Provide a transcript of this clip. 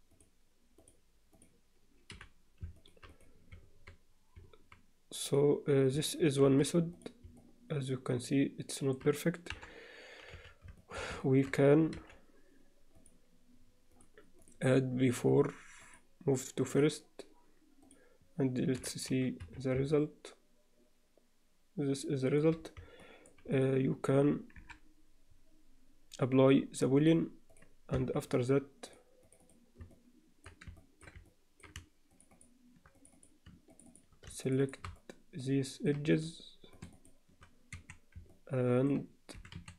So this is one method. As you can see, it's not perfect. We can add before, move to first, and let's see the result. This is the result. You can apply the boolean, and after that select these edges and